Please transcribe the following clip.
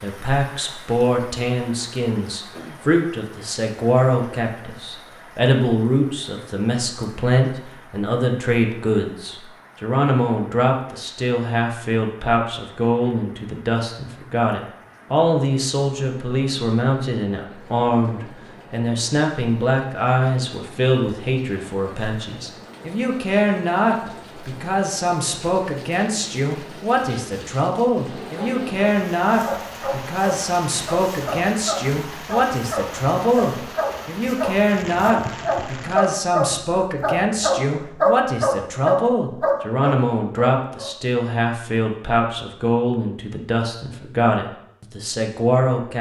The packs bore tanned skins, fruit of the saguaro cactus, edible roots of the mescal plant, and other trade goods. Geronimo dropped the still half-filled pouch of gold into the dust and forgot it. All these soldier police were mounted and armed, and their snapping black eyes were filled with hatred for Apaches. If you care not, because some spoke against you, what is the trouble? If you care not, because some spoke against you, what is the trouble? If you care not, because some spoke against you, what is the trouble? Geronimo dropped the still half-filled pouch of gold into the dust and forgot it. The saguaro